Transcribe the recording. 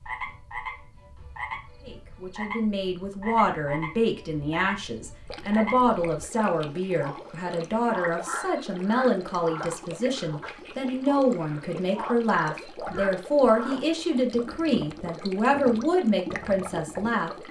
Cake, which had been made with water and baked in the ashes, and a bottle of sour beer, had a daughter of such a melancholy disposition that no one could make her laugh. Therefore he issued a decree that whoever would make the princess laugh